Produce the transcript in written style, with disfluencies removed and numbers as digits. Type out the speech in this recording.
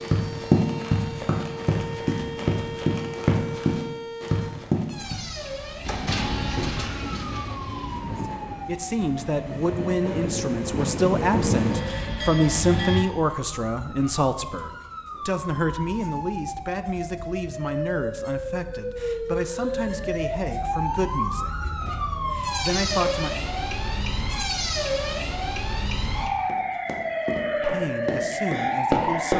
It seemed that woodwind instruments were still absent from the symphony orchestra in Salzburg. Doesn't hurt me in the least. Bad music leaves my nerves unaffected, but I sometimes get a headache from good music. Then I thought to pain as soon as he hears